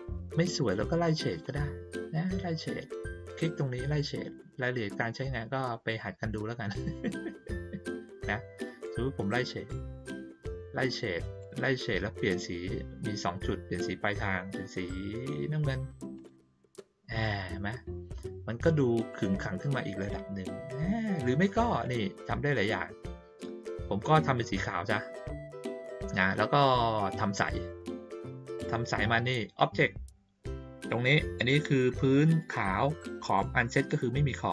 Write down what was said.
ไม่สวยเราก็ไล่เฉดก็ได้นะไล่เฉดคลิกตรงนี้ไล่เฉดรายละเอียดการใช้งานก็ไปหัดกันดูแล้วกัน นะสมมติผมไล่เฉดแล้วเปลี่ยนสีมี2จุดเปลี่ยนสีปลายทางเป็นสีน้ำเงินไหมมันก็ดูขึงขังขึ้นมาอีกระดับหนึ่งหรือไม่ก็นี่ทำได้หลายอย่างผมก็ทำเป็นสีขาวจ้ะนะแล้วก็ทำใสมานี่ Object ตรงนี้อันนี้คือพื้นขาวขอบ Unset ก็คือไม่มีขอบ